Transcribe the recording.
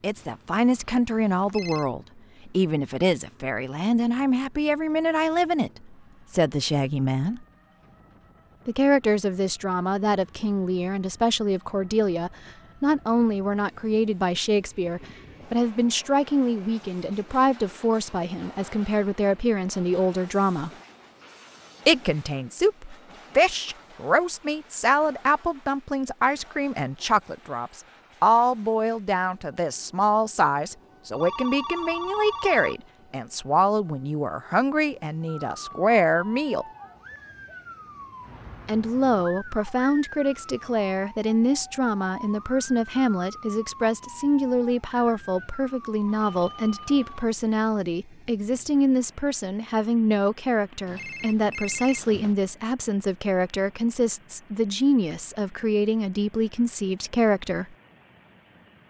It's the finest country in all the world, even if it is a fairyland, and I'm happy every minute I live in it," said the Shaggy Man. The characters of this drama, that of King Lear and especially of Cordelia, not only were not created by Shakespeare, but have been strikingly weakened and deprived of force by him as compared with their appearance in the older drama. It contains soup, fish, roast meat, salad, apple dumplings, ice cream, and chocolate drops, all boiled down to this small size so it can be conveniently carried and swallowed when you are hungry and need a square meal. And lo, profound critics declare that in this drama, in the person of Hamlet, is expressed singularly powerful, perfectly novel, and deep personality, existing in this person having no character, and that precisely in this absence of character consists the genius of creating a deeply conceived character.